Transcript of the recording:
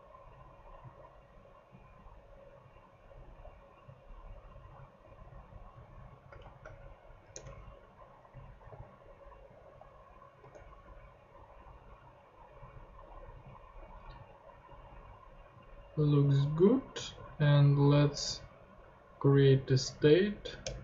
Looks good, and let's create a state.